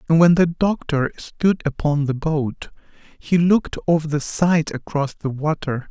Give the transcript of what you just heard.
When the doctor stood upon the boat, he looked over the side across the water